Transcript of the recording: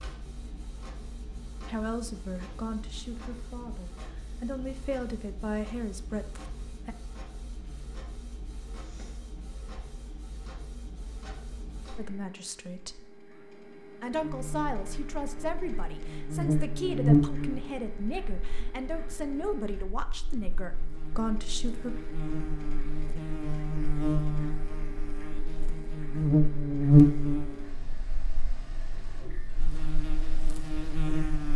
Herr Elzevir had gone to shoot her father, and only failed of it by a hair's breadth. For the magistrate. And Uncle Silas, he trusts everybody, sends the key to the pumpkin-headed nigger, and don't send nobody to watch the nigger. Gone to shoot her.